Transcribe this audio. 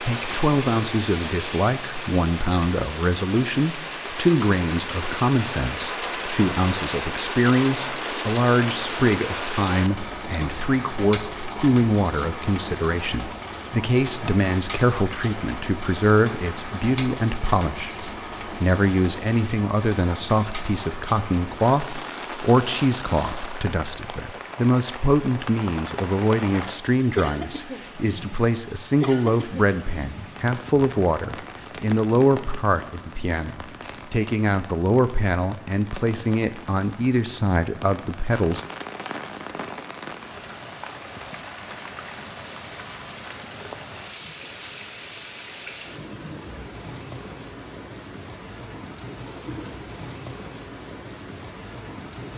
Take 12 ounces of dislike, 1 pound of resolution, 2 grains of common sense, 2 ounces of experience, a large sprig of thyme, and 3 quarts cooling water of consideration. The case demands careful treatment to preserve its beauty and polish. Never use anything other than a soft piece of cotton cloth or cheesecloth to dust it with. The most potent means of avoiding extreme dryness is to place a single loaf bread pan, half full of water, in the lower part of the piano, taking out the lower panel and placing it on either side of the pedals.